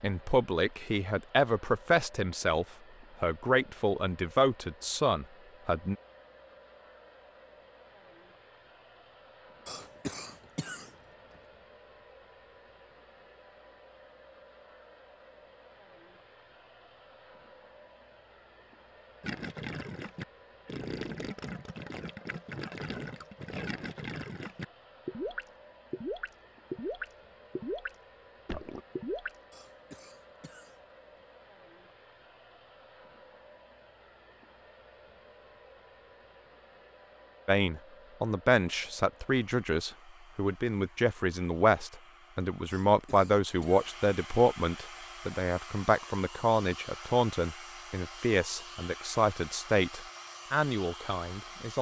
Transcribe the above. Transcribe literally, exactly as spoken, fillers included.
In public he had ever professed himself her grateful and devoted son, had Bain. On the bench sat three judges who had been with Jeffreys in the West, and it was remarked by those who watched their deportment that they had come back from the carnage at Taunton in a fierce and excited state. Annual kind is